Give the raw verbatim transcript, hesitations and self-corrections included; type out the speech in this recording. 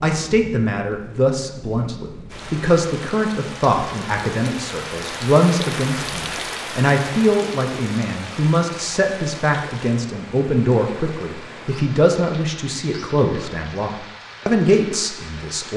I state the matter thus bluntly, because the current of thought in academic circles runs against me, and I feel like a man who must set his back against an open door quickly if he does not wish to see it closed and locked. Kevin Gates, in this